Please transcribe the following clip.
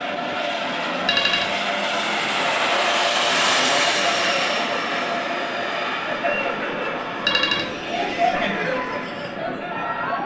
(no speech)